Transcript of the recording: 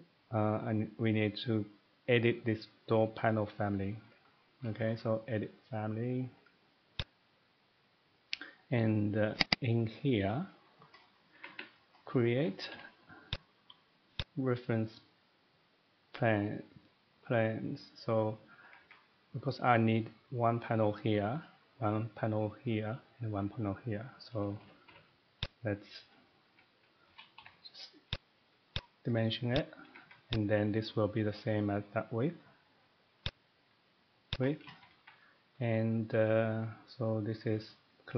and we need to edit this door panel family. Okay, so edit family, and in here create reference planes. So because I need one panel here, one panel here, and one panel here, so let's just dimension it, and then this will be the same as that width, and so this is